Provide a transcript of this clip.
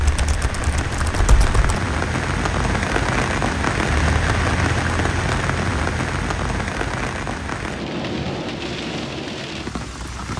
(no speech)